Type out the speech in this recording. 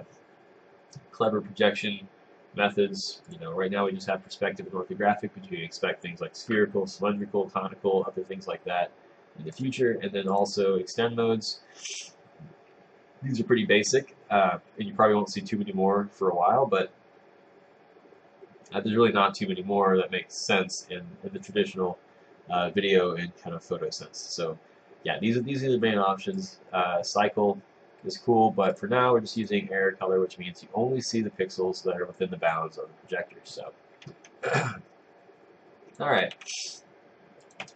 clever projection methods. You know, right now we just have perspective and orthographic, but you can expect things like spherical, cylindrical, conical, other things like that in the future. And then also extend modes. These are pretty basic, and you probably won't see too many more for a while, but there's really not too many more that make sense in the traditional video and kind of photo sense. So yeah, these are the main options. Cycle is cool, but for now we're just using error color, which means you only see the pixels that are within the bounds of the projector. So alright.